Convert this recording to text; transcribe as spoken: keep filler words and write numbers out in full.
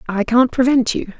I can't prevent you.